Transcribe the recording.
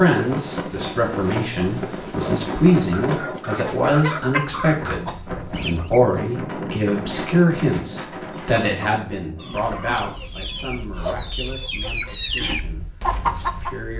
friends, this reformation was as pleasing as it was unexpected, and Horry gave obscure hints that it had been brought about by some miraculous manifestation of superior